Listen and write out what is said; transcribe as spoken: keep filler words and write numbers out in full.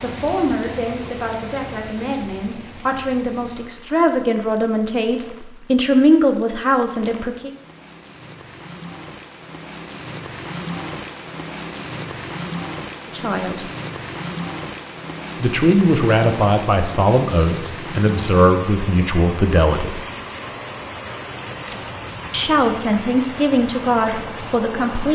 The former danced about the deck like a madman, uttering the most extravagant rhodomontades, intermingled with howls and imprecations. Child. The treaty was ratified by solemn oaths and observed with mutual fidelity. Shouts and thanksgiving to God for the complete